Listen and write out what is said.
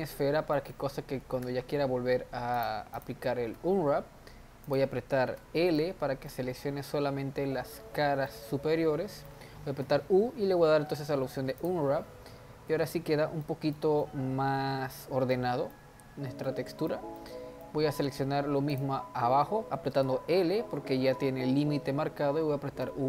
esfera para que cosa que cuando ya quiera volver a aplicar el unwrap, voy a apretar L para que seleccione solamente las caras superiores. Voy a apretar U y le voy a dar entonces a la opción de unwrap. Y ahora sí queda un poquito más ordenado nuestra textura. Voy a seleccionar lo mismo abajo apretando L porque ya tiene el límite marcado y voy a apretar U.